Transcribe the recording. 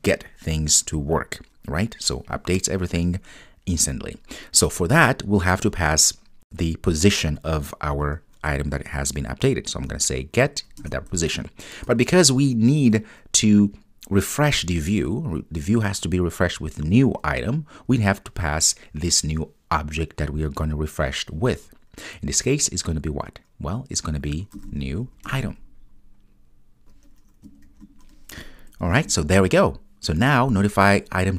get things to work, right? So updates everything instantly. So for that, we'll have to pass the position of our item that has been updated. So I'm going to say get that position. But because we need to refresh the view has to be refreshed with the new item, we have to pass this new object that we are going to refresh with. In this case, it's going to be what? Well, it's going to be new item. All right, so there we go. So now notify item